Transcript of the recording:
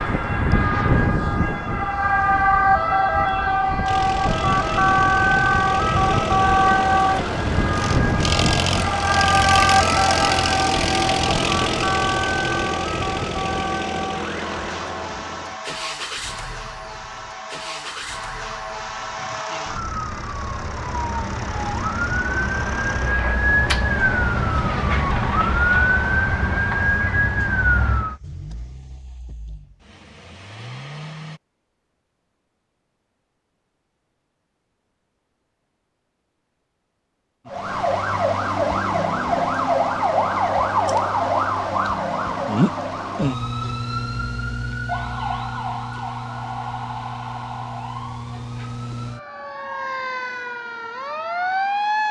(no speech)